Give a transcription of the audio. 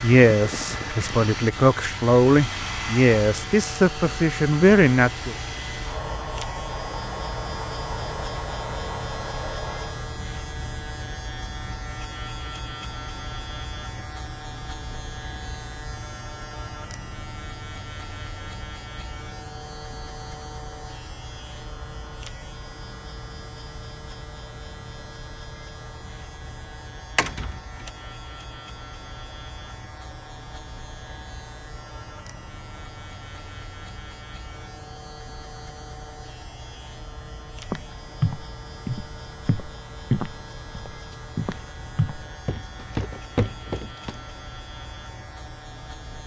Yes, responded Lecoq slowly. Yes, this supposition very natural.